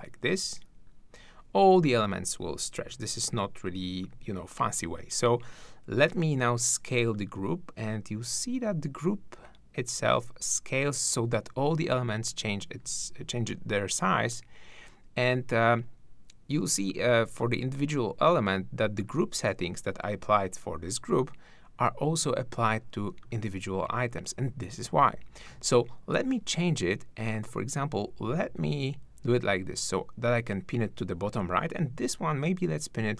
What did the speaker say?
like this, all the elements will stretch. This is not really, fancy way. So let me now scale the group, and you see that the group itself scales so that all the elements change their size. And you'll see for the individual element that the group settings that I applied for this group are also applied to individual items, and this is why. So let me change it, and for example, let me do it like this so that I can pin it to the bottom right, and this one maybe let's pin it